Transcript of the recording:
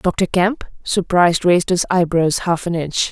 Dr. Kemp, surprised, raised his eyebrows half an inch.